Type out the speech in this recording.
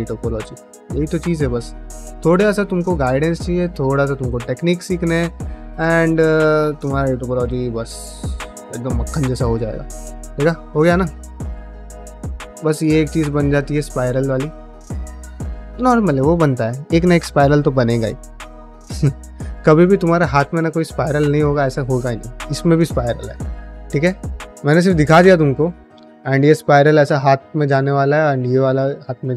Topology, यही तो चीज़ है बस। थोड़ा सा तुमको गाइडेंस चाहिए, थोड़ा सा तुमको टेक्निक सीखने है एंड तुम्हारा टोपोलॉजी बस एकदम मक्खन जैसा हो जाएगा। देखा, हो गया ना। बस ये एक चीज़ बन जाती है स्पाइरल वाली, नॉर्मल है वो बनता है, एक ना एक स्पाइरल तो बनेगा ही कभी भी तुम्हारे हाथ में ना कोई स्पाइरल नहीं होगा, ऐसा होगा ही नहीं। इसमें भी स्पाइरल है, ठीक है, मैंने सिर्फ दिखा दिया तुमको। एंड ये स्पाइरल ऐसा हाथ में जाने वाला है एंड ये वाला हाथ में